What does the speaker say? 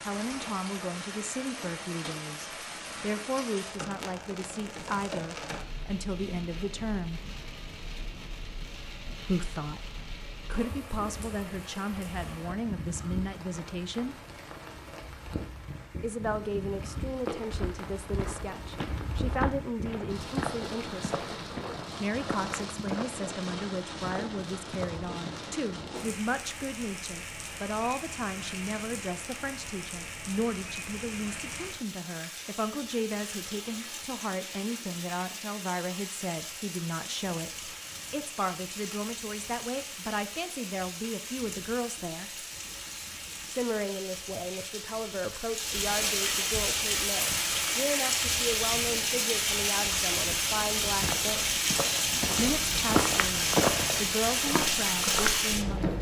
Helen and Tom were going to the city for a few days. Therefore, Ruth was not likely to see either until the end of the term. Ruth thought, could it be possible that her chum had had warning of this midnight visitation? Isabel gave an extreme attention to this little sketch. She found it indeed intensely interesting. Mary Cox explained the system under which Briarwood was carried on, too, with much good nature, but all the time she never addressed the French teacher, nor did she pay the least attention to her. If Uncle Jabez had taken to heart anything that Aunt Elvira had said, he did not show it. It's farther to the dormitories that way, but I fancy there'll be a few of the girls there. Simmering in this way, Mr. Tulliver approached the yard gate of Joel Cape Mill, near enough to see a well-known figure coming out of them on a fine black horse. Minutes passed through. The girls in the crowd whispering among